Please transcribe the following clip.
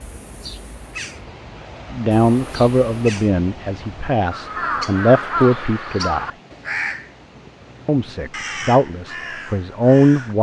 down the cover of the bin as he passed and left poor Pete to die. Homesick, doubtless, for his own